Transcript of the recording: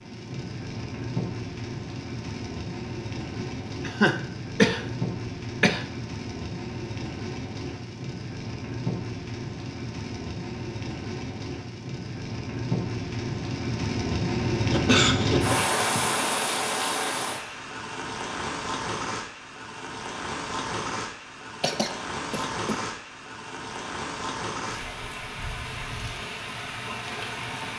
(no speech)